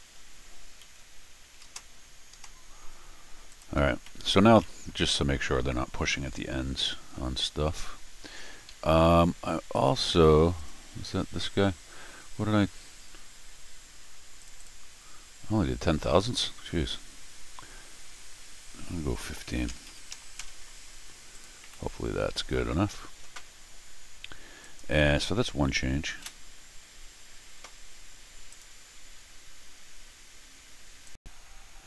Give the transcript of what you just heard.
Alright, so now just to make sure they're not pushing at the ends on stuff. I also, is that this guy? What did I only did 10 thousandths? Jeez. I'm gonna go 15. Hopefully that's good enough. And so that's one change.